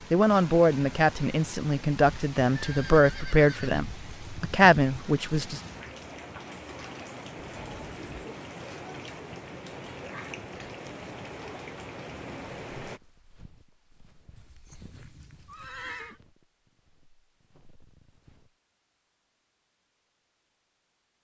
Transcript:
They went on board, and the captain instantly conducted them to the berth prepared for them, a cabin which was